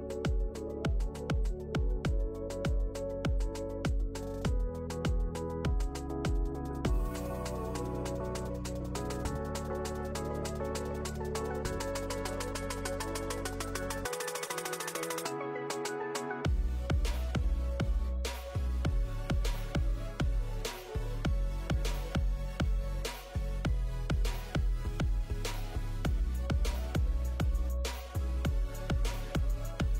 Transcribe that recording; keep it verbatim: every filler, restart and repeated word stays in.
(no speech)